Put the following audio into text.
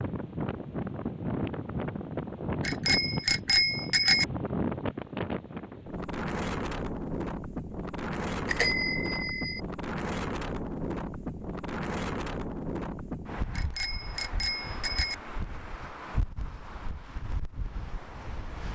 (no speech)